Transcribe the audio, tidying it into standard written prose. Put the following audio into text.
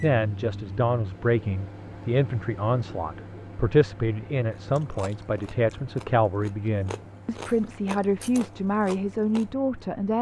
Then, just as dawn was breaking, the infantry onslaught, participated in at some points by detachments of cavalry, began. This prince he had refused to marry his only daughter and